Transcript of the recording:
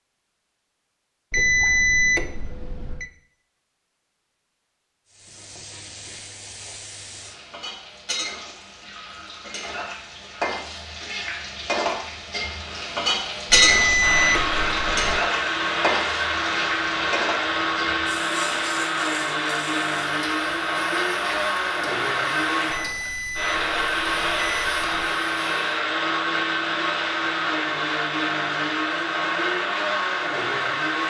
(no speech)